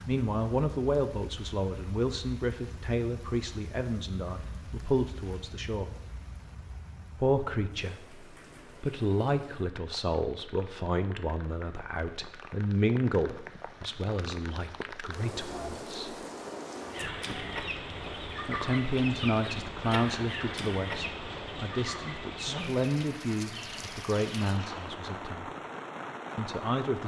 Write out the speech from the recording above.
Meanwhile, one of the whaleboats was lowered and Wilson, Griffith, Taylor, Priestley, Evans and I were pulled towards the shore. Poor creature, but like little souls will find one another out and mingle, as well as like great ones. At 10 PM tonight, as the clouds lifted to the west, a distant but splendid view of the great mountains was obtained. Into either of the